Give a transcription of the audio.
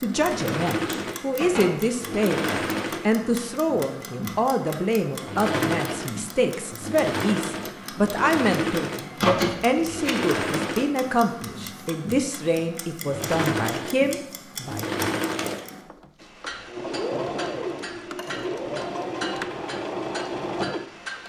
To judge a man who is in despair and to throw on him all the blame of other men's mistakes is very easy. But I meant to that if anything good has been accomplished in this reign, it was done by him, by him.